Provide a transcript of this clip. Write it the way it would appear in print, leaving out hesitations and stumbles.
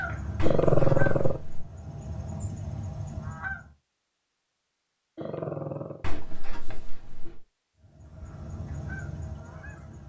(no speech)